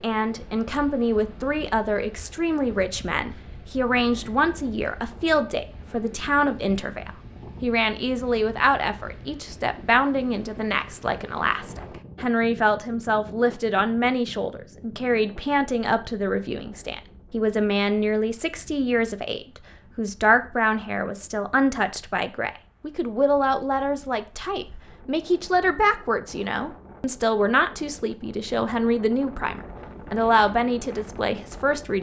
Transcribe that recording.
and, in company with 3 other extremely rich men, he arranged once a year a field day for the town of Intervale. He ran easily without effort, each step bounding into the next like an elastic. Henry felt himself lifted on many shoulders and carried panting up to the reviewing stand. He was a man nearly 60 years of age, whose dark brown hair was still untouched by gray. "We could whittle out letters like type, make each letter backwards, you know." Still, we're not too sleepy to show Henry the new primer, and allow Benny to display his first reading